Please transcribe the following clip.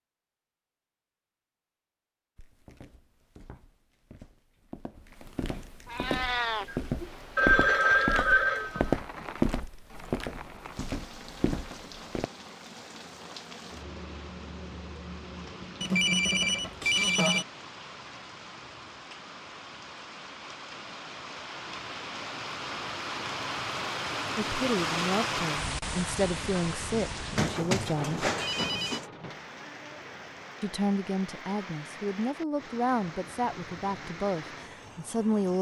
Her kitty even loved her, instead of feeling sick when she looked at him. She turned again to Agnes, who had never looked round but sat with her back to both, and suddenly